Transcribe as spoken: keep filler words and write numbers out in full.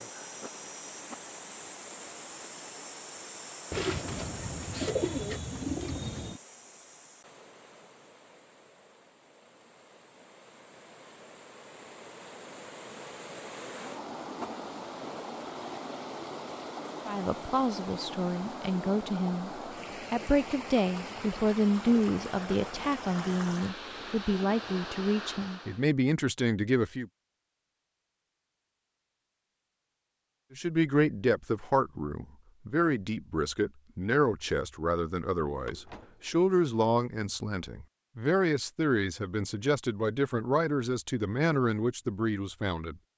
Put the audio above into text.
I have a plausible story, and go to him. At break of day, before the news of the attack on Vignay would be likely to reach him. It may be interesting to give a few. There should be great depth of heart room, very deep brisket, narrow chest rather than otherwise, shoulders long and slanting. Various theories have been suggested by different writers as to the manner in which the breed was founded.